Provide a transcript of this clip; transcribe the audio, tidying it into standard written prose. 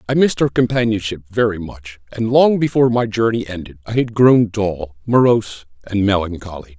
I missed our companionship very much, and long before my journey ended, I had grown dull, morose, and melancholy.